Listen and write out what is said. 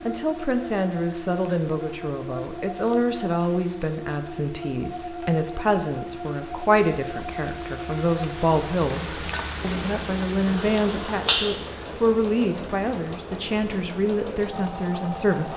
Until Prince Andrew settled in Bogucharovo, its owners had always been absentees, and its peasants were quite a different character from those of Bald Hills. Lit by the linen bands attached to it were relieved by others. The chanters relit their censers and service